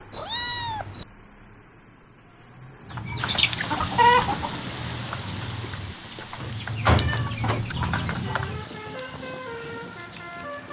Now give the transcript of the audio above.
(no speech)